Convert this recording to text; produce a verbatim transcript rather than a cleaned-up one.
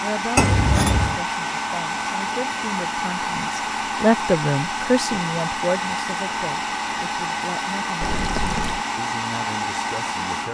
We're about to begin discussion of France, and a good team of countenance left the room, cursing me and toward Mister Victor, which would let nothing else. Is he not in discussing the